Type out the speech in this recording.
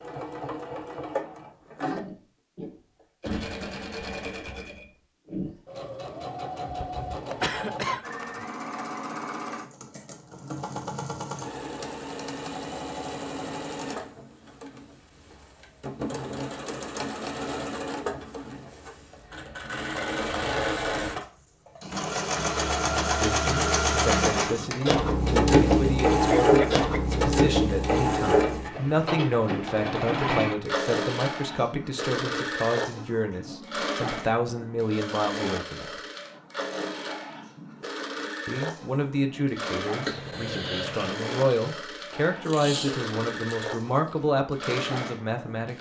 Nothing known, in fact, about the planet except the microscopic disturbance it caused in Uranus, some 1,000 million miles away from it. See? One of the adjudicators, recently Astronomer Royal, characterized it as one of the most remarkable applications of mathematics